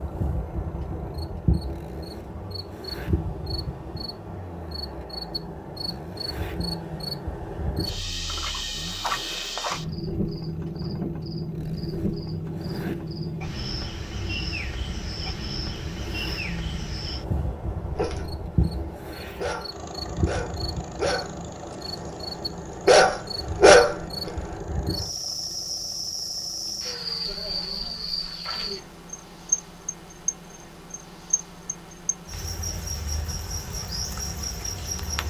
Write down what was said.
(no speech)